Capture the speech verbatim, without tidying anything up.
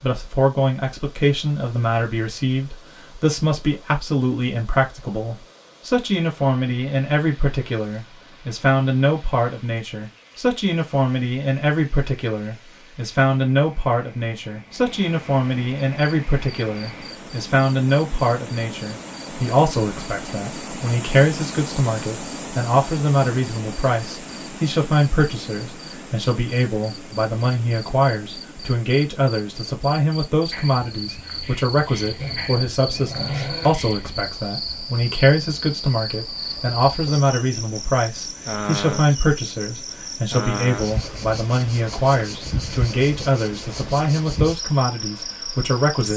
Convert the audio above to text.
that if the foregoing explication of the matter be received, this must be absolutely impracticable. Such a uniformity in every particular is found in no part of nature. Such a uniformity in every particular is found in no part of nature. Such a uniformity in every particular is found in no part of nature. He also expects that, when he carries his goods to market, and offers them at a reasonable price, he shall find purchasers, and shall be able, by the money he acquires, to engage others to supply him with those commodities which are requisite for his subsistence. Also expects that, when he carries his goods to market, and offers them at a reasonable price, uh, he shall find purchasers, and shall uh, be able, by the money he acquires, to engage others to supply him with those commodities which are requisite